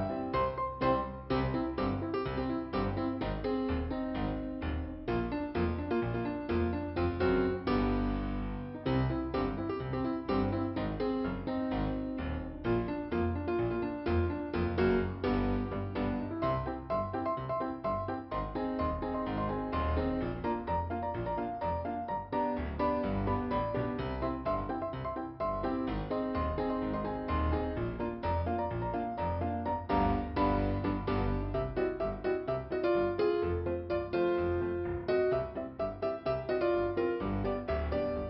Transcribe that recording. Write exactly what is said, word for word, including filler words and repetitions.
(no speech)